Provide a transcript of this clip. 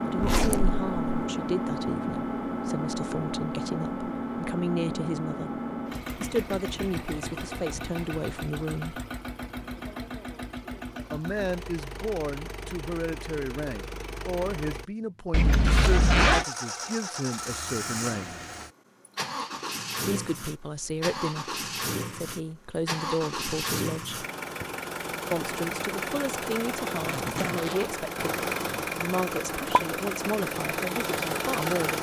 "I do not see any harm in what she did that evening," said Mr. Thornton, getting up and coming near to his mother. He stood by the chimney-piece with his face turned away from the room. "A man is born to hereditary rank, or his being appointed to certain offices gives him a certain rank." "These good people I see are at dinner," said he, closing the door of the porter's lodge. Constance took the fullest keenly to heart as the lady expected, and Margaret's passion at once mollified her visitor far more than